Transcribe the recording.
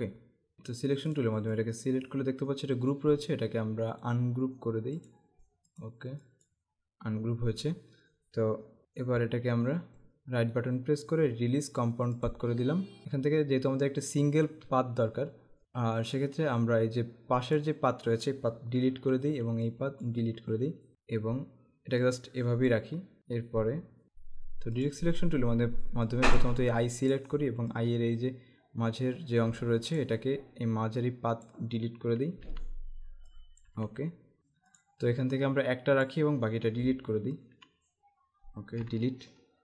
ওকে, তো সিলেকশন টুলের মাধ্যমে এটাকে সিলেক্ট করলে দেখতে পাচ্ছি এটা গ্রুপ রয়েছে, এটাকে আমরা আনগ্রুপ করে দিই। ওকে, আনগ্রুপ হয়েছে। তো এবার এটাকে আমরা রাইট বাটন প্রেস করে রিলিজ কম্পাউন্ড পাথ করে দিলাম। এখান থেকে যেহেতু আমাদের একটা সিঙ্গেল পাথ দরকার, আর সেক্ষেত্রে আমরা এই যে পাশের যে পাথ রয়েছে পাথ ডিলিট করে দিই এবং এই পাথ ডিলিট করে দিই এবং এটাকে জাস্ট এভাবেই রাখি। এরপরে তো ডিরেক্ট সিলেকশন টুলের মাধ্যমে প্রথমত এই আই সিলেক্ট করি এবং আই এর এই যে মাঝের যে অংশ রয়েছে এটাকে এই মাঝের এই পাথ ডিলিট করে দিই। ওকে, তো এখান থেকে আমরা একটা রাখি এবং বাকিটা ডিলিট করে দিই। ওকে, ডিলিট।